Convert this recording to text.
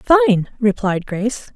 "Fine," replied Grace.